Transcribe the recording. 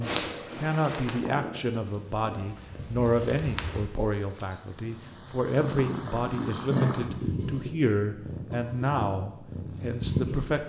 cannot be the action of a body, nor of any corporeal faculty, for every body is limited to here and now; hence the perfected